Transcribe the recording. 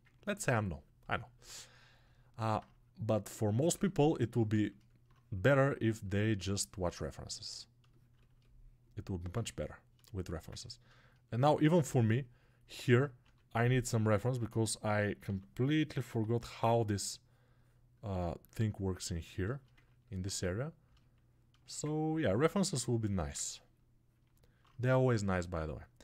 Let's say I'm null, I know. But for most people, it will be better if they just watch references. It will be much better with references. And now, even for me, here, I need some reference because I completely forgot how this thing works in here, in this area. So yeah, references will be nice. They're always nice, by the way.